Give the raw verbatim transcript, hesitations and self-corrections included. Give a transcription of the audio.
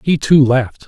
He too laughed.